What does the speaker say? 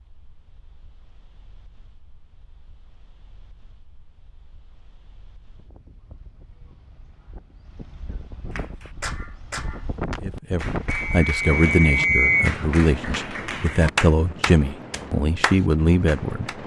I discovered the nature of her relationship with that fellow Jimmy. Only she would leave Edward.